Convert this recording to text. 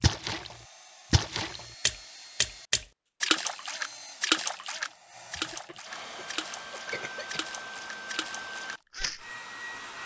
(no speech)